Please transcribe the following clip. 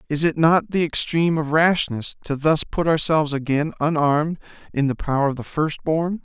Is it not the extreme of rashness to thus put ourselves again unarmed in the power of the firstborn?